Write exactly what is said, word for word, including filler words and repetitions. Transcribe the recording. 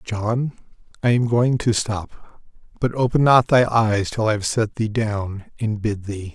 John, I am going to stop, but open not thy eyes till I have set thee down and bid thee.